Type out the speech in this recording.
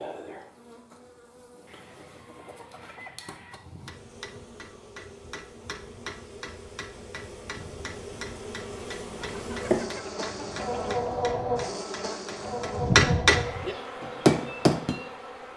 Out of there.